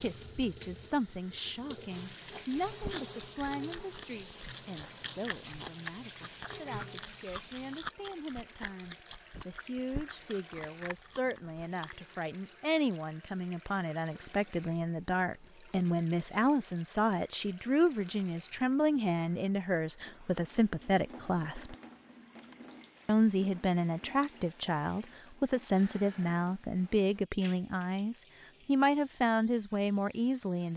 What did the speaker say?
His speech is something shocking, nothing but the slang of the streets, and so ungrammatical that I could scarcely understand him at times. The huge figure was certainly enough to frighten any one coming upon it unexpectedly in the dark, and when Miss Allison saw it she drew Virginia's trembling hand into hers with a sympathetic clasp. Jonesy had been an attractive child, with a sensitive mouth and big, appealing eyes. He might have found his way more easily into